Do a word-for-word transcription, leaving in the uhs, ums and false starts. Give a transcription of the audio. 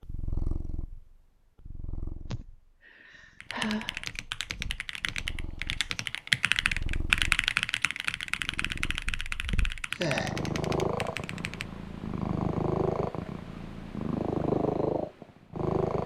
(no speech)